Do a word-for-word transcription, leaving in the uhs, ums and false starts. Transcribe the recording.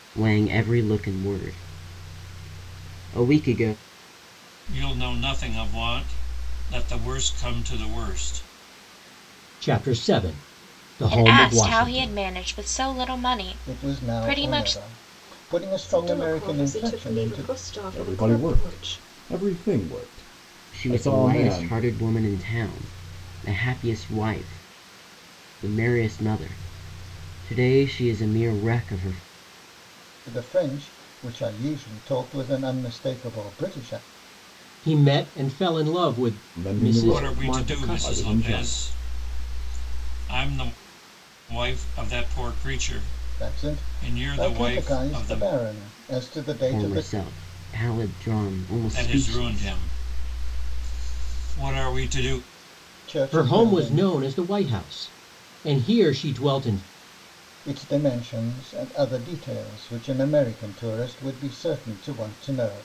weighing every look and word. A week ago. You'll know nothing of want. Let the worst come to the worst. Chapter seven. The Home of Washington. And asked how he had managed with so little money. It was now Pretty much. Never. Putting a strong American inflection into everybody worked. Everything worked. She was the lightest-hearted woman in town, the happiest wife, the merriest mother. Today she is a mere wreck of her. The French, which I usually talked with an unmistakable British accent. He met and fell in love with Missus What are we Martha to do, Missus Lopez? I'm the wife of that poor creature. Accent, and you're the wife of the, the Baron. As to the date of herself, pallid, drawn, almost that speechless. Has ruined him. What are we to do? Church Her home was known as the White House, and here she dwelt in its dimensions and other details which an American tourist would be certain to want to know.